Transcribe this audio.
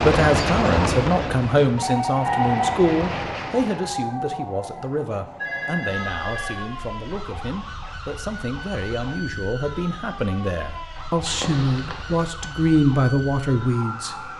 But as Clarence had not come home since afternoon school, they had assumed that he was at the river, and they now assumed from the look of him that something very unusual had been happening there. All shimmered, washed green by the water weeds.